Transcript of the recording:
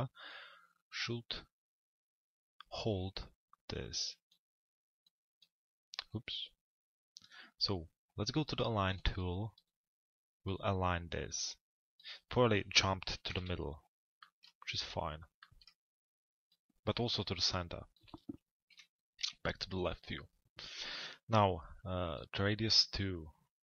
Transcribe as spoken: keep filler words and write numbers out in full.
should hold this. Oops. So let's go to the align tool. We'll align this. Probably jumped to the middle, which is fine. But also to the center. Back to the left view. Now uh, the radius two.